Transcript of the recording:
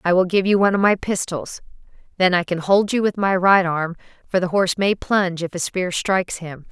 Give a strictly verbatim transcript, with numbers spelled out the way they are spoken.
I will give you one of my pistols. Then I can hold you with my right arm, for the horse may plunge if a spear strikes him.